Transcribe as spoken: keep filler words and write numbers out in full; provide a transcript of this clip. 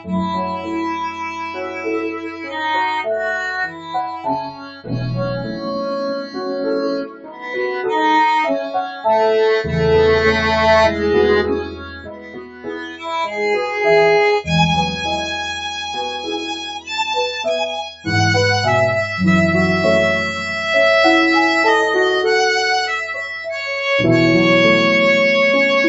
(no speech)